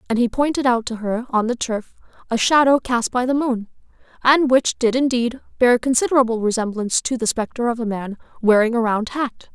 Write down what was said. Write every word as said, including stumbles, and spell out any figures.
and he pointed out to her on the turf a shadow cast by the moon, and which did indeed bear considerable resemblance to the spectre of a man wearing a round hat.